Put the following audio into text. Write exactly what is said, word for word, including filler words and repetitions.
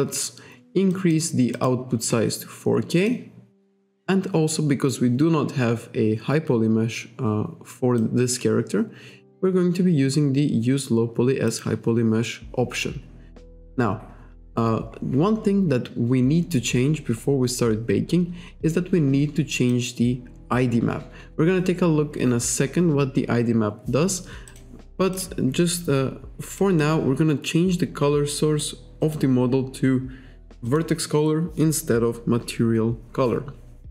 Let's increase the output size to four K. And also, because we do not have a high poly mesh uh, for this character, we're going to be using the use low poly as high poly mesh option. Now, uh, one thing that we need to change before we start baking is that we need to change the I D map. We're going to take a look in a second what the I D map does, but just uh, for now, we're going to change the color source of the model to vertex color instead of material color.